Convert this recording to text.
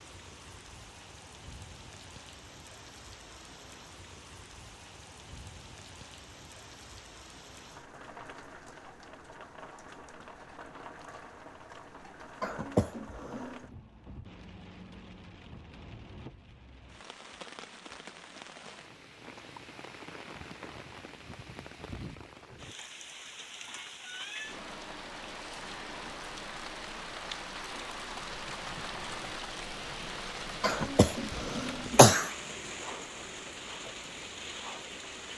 (no speech)